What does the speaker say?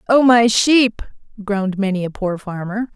"Oh, my sheep!" groaned many a poor farmer.